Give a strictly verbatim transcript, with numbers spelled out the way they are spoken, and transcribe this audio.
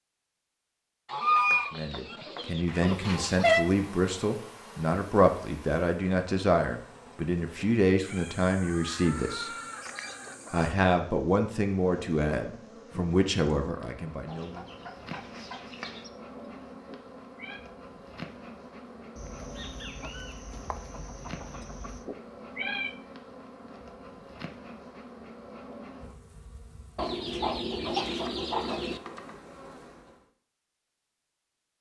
Recommended. Can you then consent to leave Bristol? Not abruptly, that I do not desire, but in a few days from the time you receive this. I have but one thing more to add, from which, however, I can by no means.